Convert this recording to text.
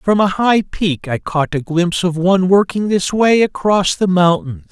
From a high peak I caught a glimpse of one working this way across the mountains.